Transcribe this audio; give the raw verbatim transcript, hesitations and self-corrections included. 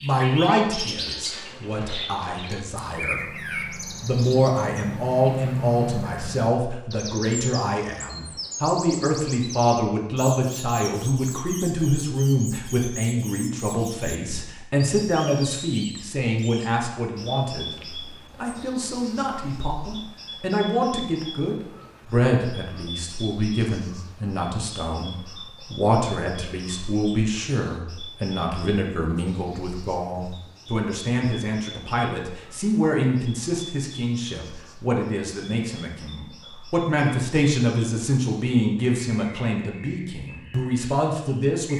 My right is what I desire. The more I am all in all to myself, the greater I am. How the earthly father would love a child who would creep into his room with angry, troubled face and sit down at his feet, saying when asked what he wanted, "I feel so naughty, Papa, and I want to get good." Bread, at least, will be given, and not a stone. Water, at least, will be sure, and not vinegar mingled with gall. To understand his answer to Pilate, see wherein consists his kingship, what it is that makes him a king. What manifestation of his essential being gives him a claim to be king? Who responds to this with